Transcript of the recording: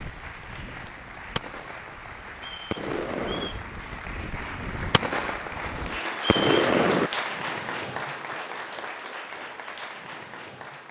(no speech)